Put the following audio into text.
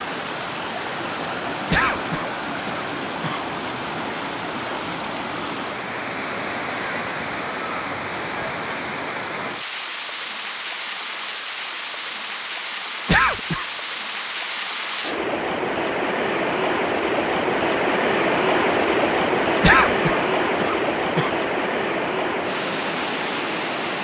(no speech)